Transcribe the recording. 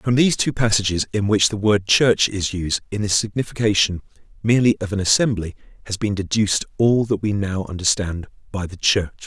From these two passages in which the word church is used in this signification merely of an assembly has been deduced all that we now understand by the church.